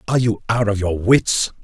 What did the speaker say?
Are you out of your wits?